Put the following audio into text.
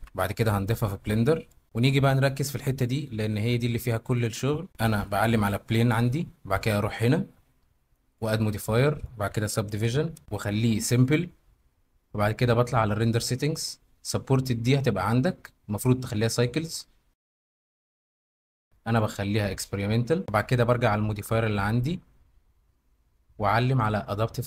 بعد كده هنضيفها في بلندر، ونيجي بقى نركز في الحته دي لان هي دي اللي فيها كل الشغل. انا بعلم على بلين عندي، بعد كده اروح هنا واد موديفاير، بعد كده سب ديفيجن واخليه سمبل، وبعد كده بطلع على الريندر سيتنجز. سبورتد دي هتبقى عندك المفروض تخليها سايكلز، انا بخليها اكسبيرمنتال. وبعد كده برجع على الموديفاير اللي عندي واعلم على ادابتيف